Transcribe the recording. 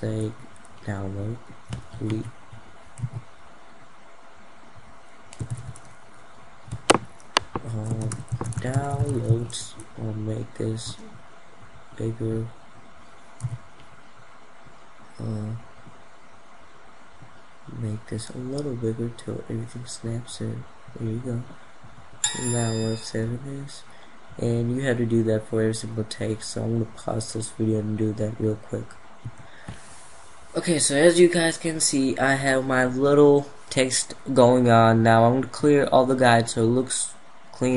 Đây nào mới đi. Downloads or make this bigger. Make this a little bigger till everything snaps in. There you go. Now let's save this. And you have to do that for every single take, so I'm gonna pause this video and do that real quick. Okay, so as you guys can see, I have my little text going on. Now I'm gonna clear all the guides so it looks